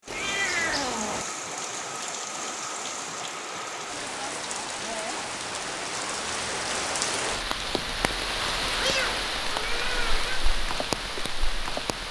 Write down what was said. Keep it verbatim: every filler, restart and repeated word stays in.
(no speech)